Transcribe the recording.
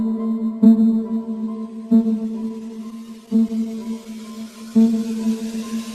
(no speech)